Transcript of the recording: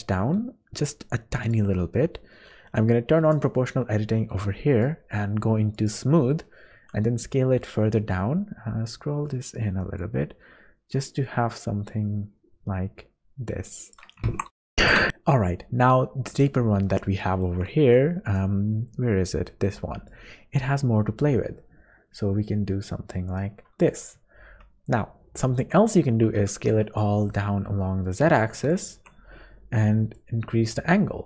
down just a tiny little bit. I'm going to turn on proportional editing over here and go into smooth and then scale it further down. Scroll this in a little bit just to have something like this. All right, now the taper one that we have over here, where is it? This one. It has more to play with. So we can do something like this. Now, something else you can do is scale it all down along the Z-axis and increase the angle.